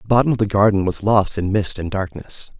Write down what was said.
The bottom of the garden was lost in mist and darkness.